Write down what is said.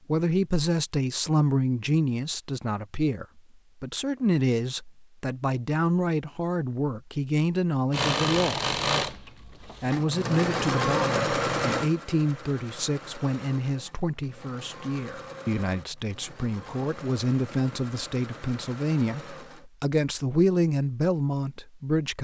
Whether he possessed a slumbering genius does not appear, but certain it is that by downright hard work he gained a knowledge of the law, and was admitted to the bar in 1836 when in his 21st year. The United States Supreme Court was in defense of the state of Pennsylvania against the Wheeling and Belmont Bridge Co.